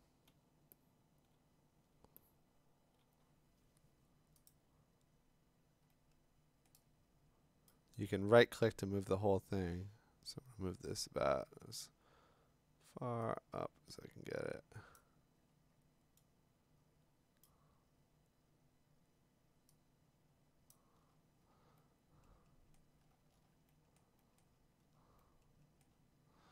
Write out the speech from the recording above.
You can right click to move the whole thing. So I'm going to move this about as far up as I can get it.